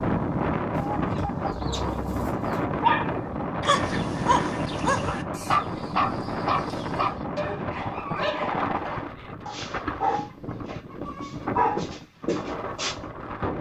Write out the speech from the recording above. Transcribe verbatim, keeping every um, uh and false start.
(no speech)